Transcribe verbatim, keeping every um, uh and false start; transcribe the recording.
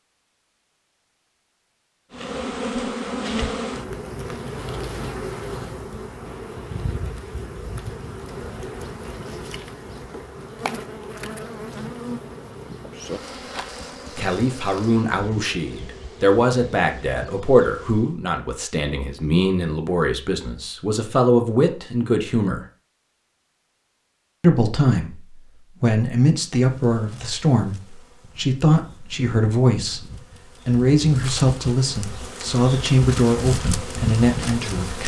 Caliph Harun al-Rashid. There was at Baghdad a porter who, notwithstanding his mean and laborious business, was a fellow of wit and good humor. Time, when, amidst the uproar of the storm, she thought she heard a voice, and raising herself to listen, saw the chamber door open and Annette enter with